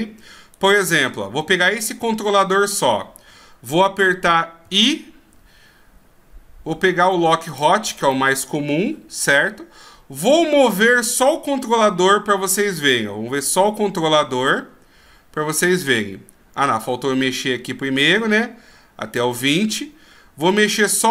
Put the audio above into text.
Por exemplo, ó, vou pegar esse controlador só. Vou apertar I. Vou pegar o Lock Hot, que é o mais comum, certo? Vou mover só o controlador para vocês verem. Ó. Vamos ver só o controlador para vocês verem. Ah, não, faltou eu mexer aqui primeiro, né? Até o 20. Vou mexer só